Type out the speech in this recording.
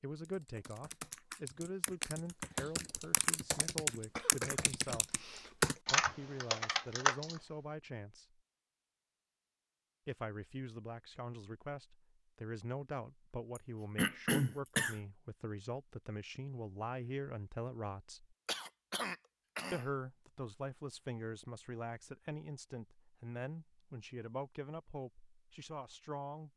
It was a good takeoff, as good as Lieutenant Harold Percy Smith Oldwick could make himself, but he realized that it was only so by chance. If I refuse the black scoundrel's request, there is no doubt but what he will make short work of me, with the result that the machine will lie here until it rots. To her, that those lifeless fingers must relax at any instant, and then, when she had about given up hope, she saw a strong,